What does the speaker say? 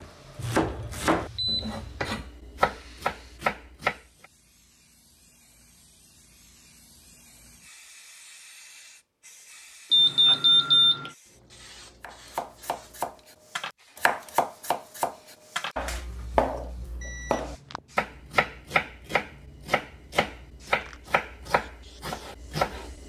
(no speech)